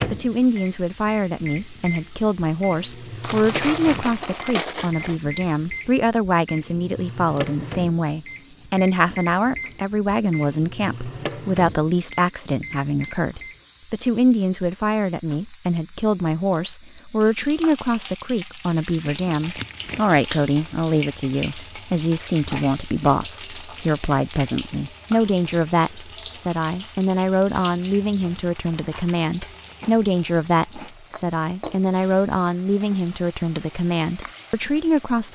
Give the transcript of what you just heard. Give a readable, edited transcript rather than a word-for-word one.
The 2 Indians who had fired at me and had killed my horse were retreating across the creek on a beaver dam. 3 other wagons immediately followed in the same way, and in half an hour every wagon was in camp, without the least accident having occurred. The 2 Indians who had fired at me and had killed my horse were retreating across the creek on a beaver dam. "All right, Cody, I'll leave it to you, as you seem to want to be boss," he replied pleasantly. "No danger of that," said I, and then I rode on, leaving him to return to the command. "No danger of that," said I, and then I rode on, leaving him to return to the command. Retreating across